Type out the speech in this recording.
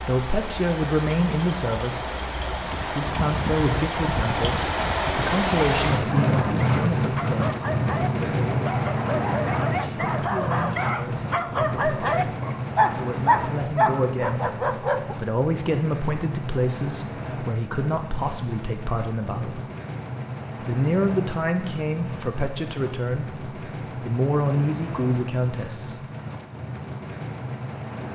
Though Petya would remain in the service, this transfer would give the Countess the consolation of seeing his journalist sons to arrange matters with the Emperor, so as not to let him go again, but always get him appointed to places where he could not possibly take part in a battle. The nearer the time came for Petya to return, the more uneasy grew the Countess.